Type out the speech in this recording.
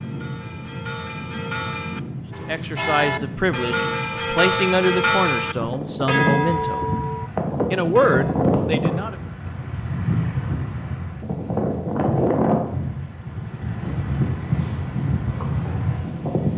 Exercise the privilege, placing under the cornerstone some memento. In a word, they did not...